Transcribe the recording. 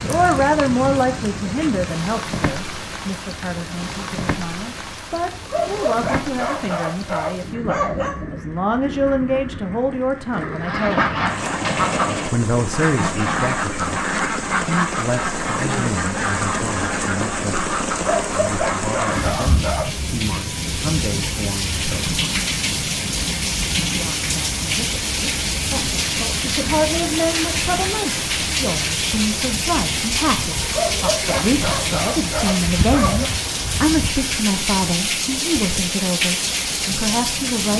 Or rather more likely to hinder than help today, Mr. Carter answered with a smile. But you're welcome to have a finger in the pie if you like, as long as you'll engage to hold your tongue when I tell you. When Belisarius reached Africa, he left 5 men as he followed to meet he marched some days along the coast. You could hardly have known much trouble like. Yours seems so bright and happy. Rita said he'd seen in the game. I must speak to my father, and he will think it over, and perhaps he will write